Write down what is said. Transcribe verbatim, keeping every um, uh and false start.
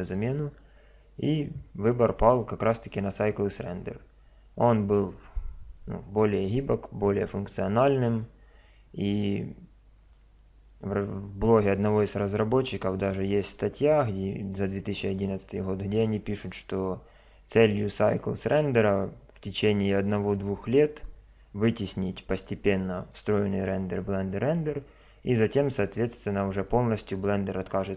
замену, и выбор пал как раз таки на Cyclist Render. Он был ну, более гибок, более функциональным, и в блоге одного из разработчиков даже есть статья где, за две тысячи одиннадцатый год, где они пишут, что целью Cyclist Render в течение одного-двух лет вытеснить постепенно встроенный рендер Blender Render, и затем, соответственно, уже полностью Blender откажется